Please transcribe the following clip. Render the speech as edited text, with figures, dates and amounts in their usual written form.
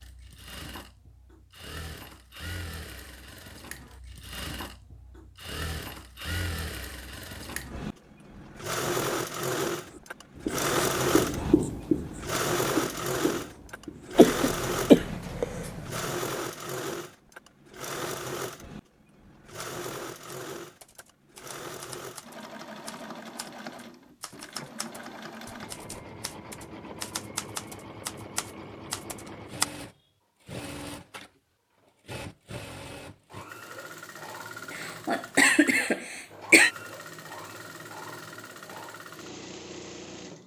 (no speech)